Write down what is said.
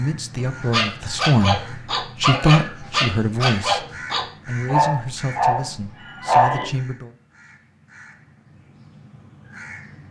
Amidst the uproar of the storm, she thought she heard a voice, and raising herself to listen, saw the chamber door.